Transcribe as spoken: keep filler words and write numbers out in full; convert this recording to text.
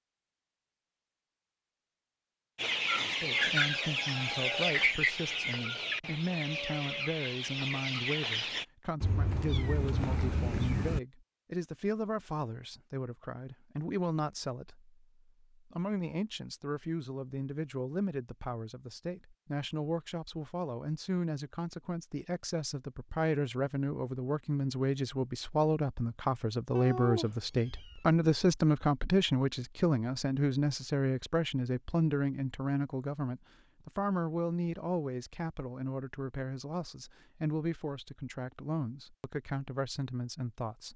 Mistakes and thinking himself right persists in him. In man, talent varies and the mind wavers. Consequently, his will is multiform and vague. It is the field of our fathers, they would have cried, and we will not sell it. Among the ancients, the refusal of the individual limited the powers of the state. National workshops will follow, and soon, as a consequence, the excess of the proprietor's revenue over the workingmen's wages will be swallowed up in the coffers of the laborers of the state. Under the system of competition which is killing us, and whose necessary expression is a plundering and tyrannical government, the farmer will need always capital in order to repair his losses, and will be forced to contract loans. Book account of our sentiments and thoughts.